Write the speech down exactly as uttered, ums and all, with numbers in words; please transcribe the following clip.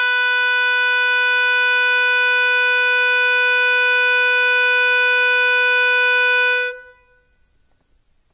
(no speech)